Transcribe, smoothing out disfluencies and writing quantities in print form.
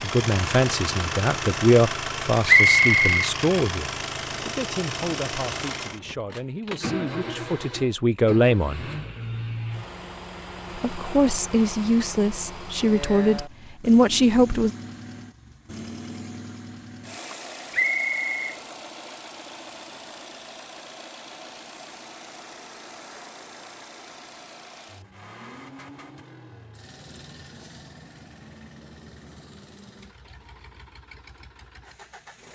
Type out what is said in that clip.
The good man fancies, no doubt, that we are fast asleep in the stall here. But let him hold up our feet to be shod, and he will see which foot it is we go lame on. Of course it is useless, she retorted, in what she hoped was